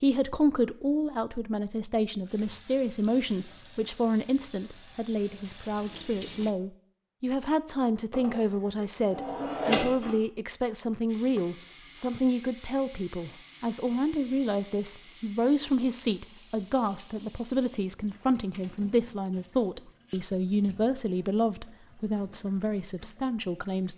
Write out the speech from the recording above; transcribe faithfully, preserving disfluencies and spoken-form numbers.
He had conquered all outward manifestation of the mysterious emotion which for an instant had laid his proud spirit low. You have had time to think over what I said, and probably expect something real, something you could tell people. As Orlando realised this, he rose from his seat, aghast at the possibilities confronting him from this line of thought, so universally beloved, without some very substantial claims